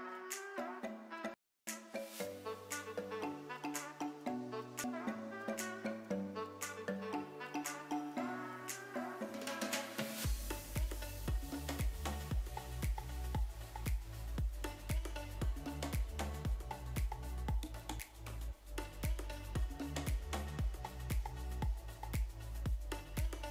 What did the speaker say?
(no speech)